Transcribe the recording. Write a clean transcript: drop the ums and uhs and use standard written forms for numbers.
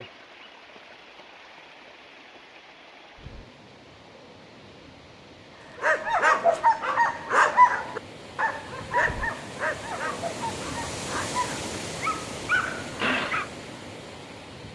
(no speech)